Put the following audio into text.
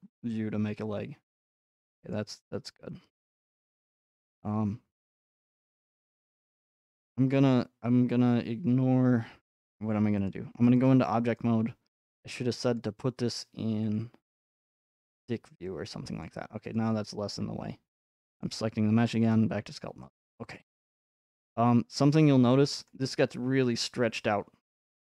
you to make a leg. Okay, that's good. I'm gonna ignore. What am I gonna do? I'm gonna go into object mode. I should have said to put this in stick view or something like that. Okay, now that's less in the way. I'm selecting the mesh again, back to sculpt mode. Okay. Something you'll notice, this gets really stretched out